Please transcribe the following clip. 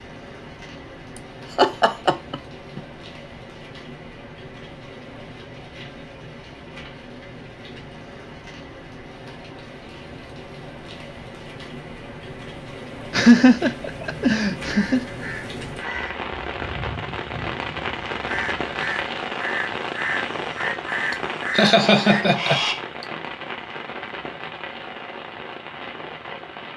(no speech)